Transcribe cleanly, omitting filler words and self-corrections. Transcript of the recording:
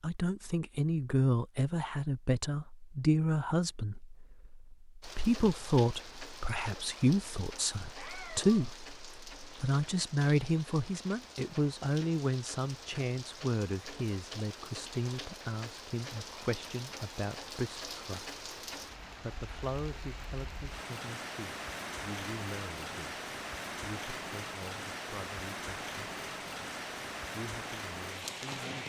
I don't think any girl ever had a better, dearer husband. People thought, perhaps you thought so, too, that I just married him for his money. It was only when some chance word of his led Christina to ask him a question about Bristol, but the flow of his eloquence was increased. Will you marry him? Richard went on with brotherly affection. We have been married 3 years.